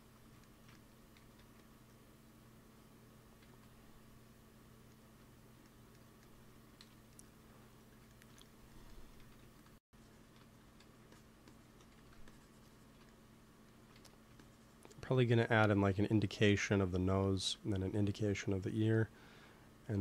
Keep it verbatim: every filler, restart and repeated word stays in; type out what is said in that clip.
Probably going to add in like an indication of the nose and then an indication of the ear.